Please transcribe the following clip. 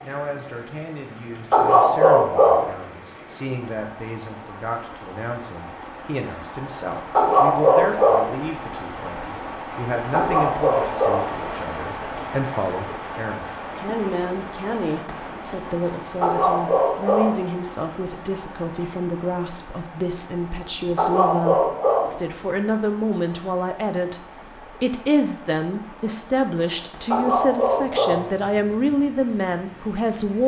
Now as D'Artagnan used ceremonial terms, seeing that Bazin forgot to announce him, he announced himself. We will therefore leave the two friends, who had nothing important to say to each other, and follow Aramis. Canny, said the little servitor, releasing himself with difficulty from the grasp of this impetuous lover, for another moment while I added, "It is, then, established to your satisfaction that I am really the man who has